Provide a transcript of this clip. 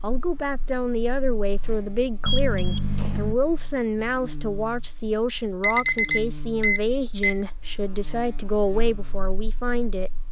I'll go back down the other way through the big clearing, and we'll send Mouse to watch the ocean rocks in case the invasion should decide to go away before we find it.